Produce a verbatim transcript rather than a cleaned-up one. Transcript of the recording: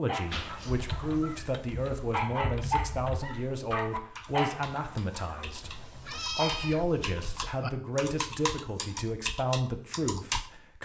which proved that the Earth was more than six thousand years old, was anathematized. Archaeologists had the greatest difficulty to expound the truth